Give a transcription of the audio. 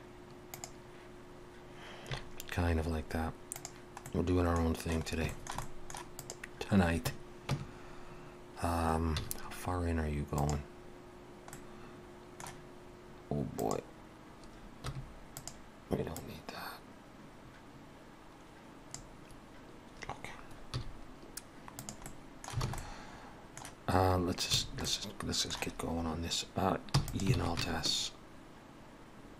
Kind of like that. We're doing our own thing today. Tonight. How far in are you going? Oh boy. We don't need that. Okay. Let's just get going on this. Yinaltas.